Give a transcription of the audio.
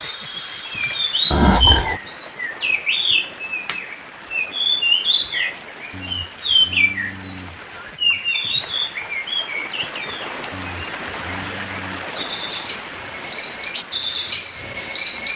(no speech)